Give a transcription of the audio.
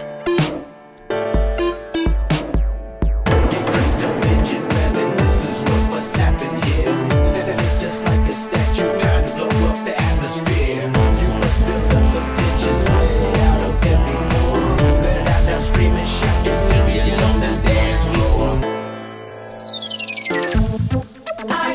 (no speech)